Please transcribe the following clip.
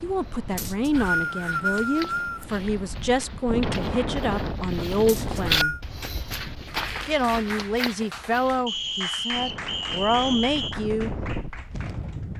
You won't put that rein on again, will you? For he was just going to hitch it up on the old plan. Get on, you lazy fellow, he said, or I'll make you.